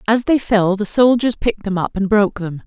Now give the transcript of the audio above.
As they fell, the soldiers picked them up and broke them.